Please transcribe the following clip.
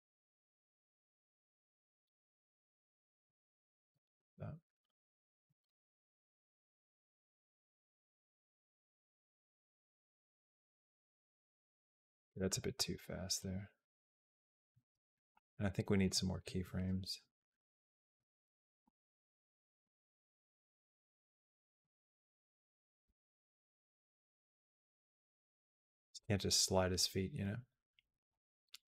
Да. That's a bit too fast there. And I think we need some more keyframes. Can't just slide his feet, you know?